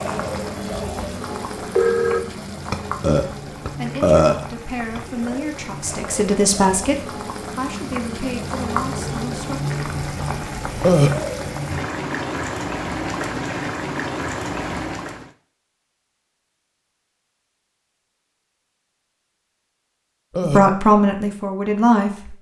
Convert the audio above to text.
A pair of familiar chopsticks into this basket. I should be repaid for the loss of the store. Brought prominently forward in life.